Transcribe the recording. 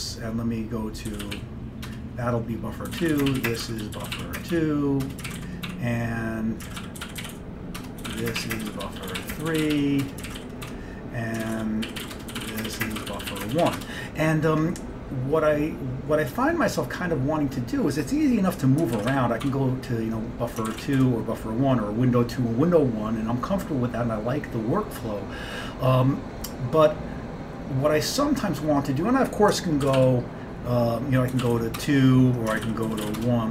And let me go to, that'll be buffer 2, this is buffer 2, and this is buffer 3, and this is buffer 1. And what I find myself kind of wanting to do is it's easy enough to move around. I can go to, you know, buffer 2 or buffer 1 or window 2 or window 1, and I'm comfortable with that and I like the workflow. But what I sometimes want to do, and I of course can go, you know, I can go to 2 or I can go to 1.